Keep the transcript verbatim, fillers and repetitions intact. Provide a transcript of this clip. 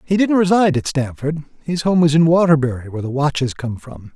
He didn't reside at Stanford. His home was in Waterbury, where the watches come from.